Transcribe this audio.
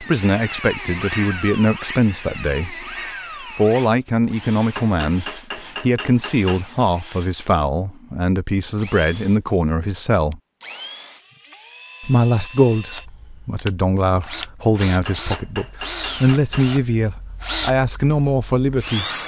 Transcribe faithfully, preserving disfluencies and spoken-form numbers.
The prisoner expected that he would be at no expense that day, for, like an economical man, he had concealed half of his fowl and a piece of the bread in the corner of his cell. "My last gold," muttered Danglars, holding out his pocket-book. "And let me live here. I ask no more for liberty."